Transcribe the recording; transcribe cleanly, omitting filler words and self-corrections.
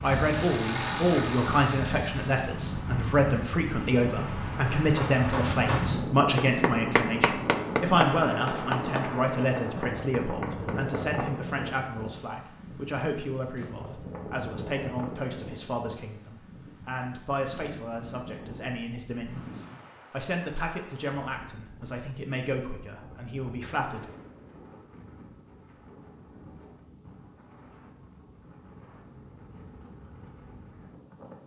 I've read all your kind and affectionate letters, and have read them frequently over, and committed them to the flames, much against my inclination. If I am well enough, I intend to write a letter to Prince Leopold, and to send him the French Admiral's flag, which I hope you will approve of, as it was taken on the coast of his father's kingdom, and by as faithful a subject as any in his dominions. I send the packet to General Acton, as I think it may go quicker, and he will be flattered.